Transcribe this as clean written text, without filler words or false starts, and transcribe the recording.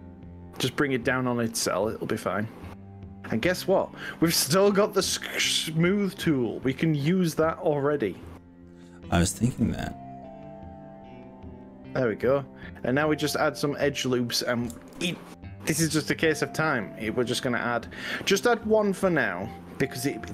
Just bring it down on its cell, it'll be fine. And guess what? We've still got the smooth tool. We can use that already. I was thinking that. There we go. And now we just add some edge loops, and this is just a case of time. We're just going to add one for now, because